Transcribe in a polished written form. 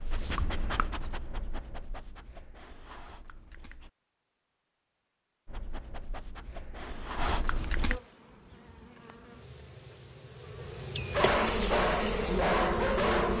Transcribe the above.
(no speech)